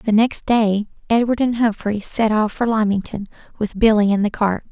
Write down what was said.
The next day, Edward and Humphrey set off for Lymington with Billy in the cart.